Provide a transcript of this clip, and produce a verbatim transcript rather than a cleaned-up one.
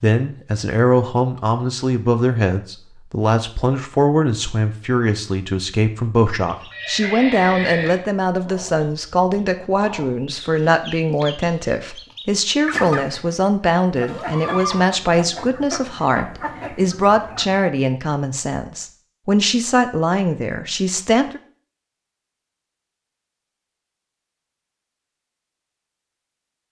Then, as an arrow hummed ominously above their heads, the lads plunged forward and swam furiously to escape from bowshot. She went down and let them out of the sun, scolding the quadroons for not being more attentive. His cheerfulness was unbounded, and it was matched by his goodness of heart, his broad charity and common sense. When she sat lying there, she stamped her